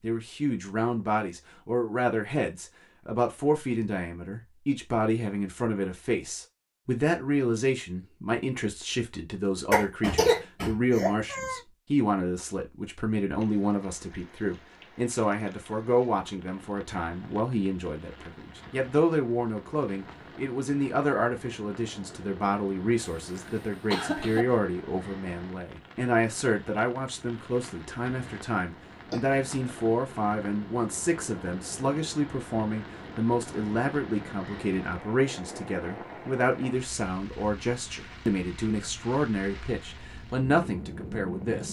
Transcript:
They were huge, round bodies, or rather heads, about 4 feet in diameter, each body having in front of it a face. With that realization, my interest shifted to those other creatures, the real Martians. He wanted a slit, which permitted only one of us to peek through, and so I had to forego watching them for a time while he enjoyed that privilege. Yet though they wore no clothing, it was in the other artificial additions to their bodily resources that their great superiority over man lay. And I assert that I watched them closely time after time, and that I have seen 4, 5, and once 6 of them sluggishly performing the most elaborately complicated operations together, without either sound or gesture, animated to an extraordinary pitch, but nothing to compare with this.